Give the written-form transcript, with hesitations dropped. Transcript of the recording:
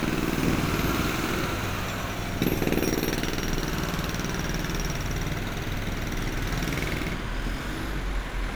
(no speech)